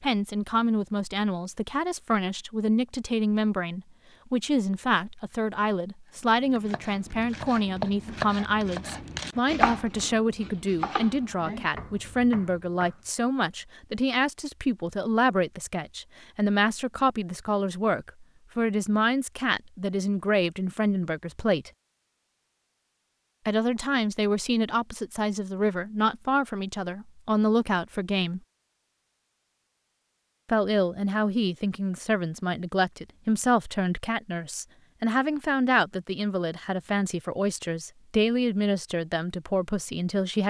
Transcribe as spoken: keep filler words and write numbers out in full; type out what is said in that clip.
Hence, in common with most animals, the cat is furnished with a nictitating membrane, which is, in fact, a third eyelid, sliding over the transparent cornea beneath the common eyelids. Mind offered to show what he could do, and did draw a cat, which Frendenberger liked so much that he asked his pupil to elaborate the sketch, and the master copied the scholar's work, for it is Mind's cat that is engraved in Frendenberger's plate. At other times they were seen at opposite sides of the river, not far from each other, on the lookout for game. Fell ill, and how he, thinking the servants might neglect it, himself turned cat-nurse, and having found out that the invalid had a fancy for oysters, daily administered them to poor pussy until she had